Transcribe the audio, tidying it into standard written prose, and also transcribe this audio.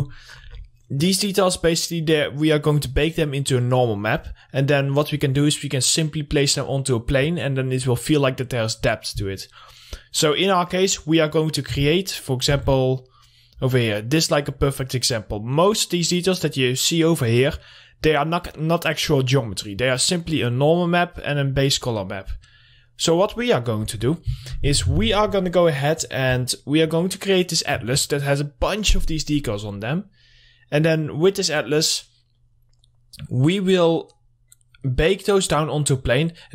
These details, basically, we are going to bake them into a normal map. And then what we can do is we can simply place them onto a plane, and then it will feel like that there's depth to it. So in our case, we are going to create, for example, over here, this like a perfect example. Most of these details that you see over here, they are not actual geometry. They are simply a normal map and a base color map. So what we are going to do is we are going to go ahead and we are going to create this atlas that has a bunch of these decals on them. And then with this atlas, we will bake those down onto a plane.